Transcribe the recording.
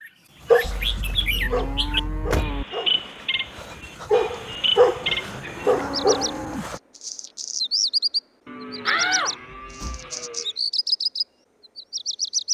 (no speech)